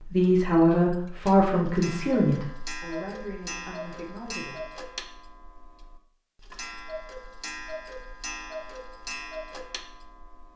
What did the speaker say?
These, however, far from concealing it or rendering it unrecognizable.